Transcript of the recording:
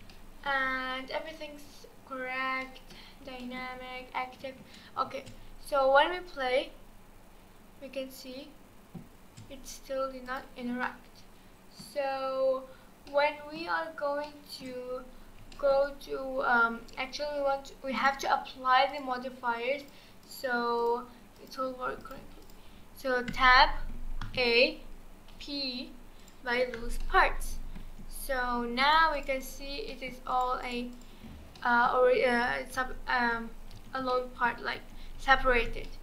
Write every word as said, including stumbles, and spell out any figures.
and everything's correct, dynamic, active. Okay, so when we play, we can see it still did not interact. So when we are going to go to um, actually we want to, we have to apply the modifiers so it will work correctly. So tab A P by loose parts. So now we can see it is all a uh, or uh, sub um, a lone part, like separated.